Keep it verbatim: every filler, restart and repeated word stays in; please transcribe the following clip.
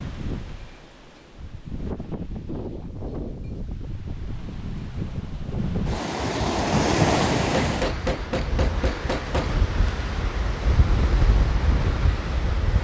(no speech)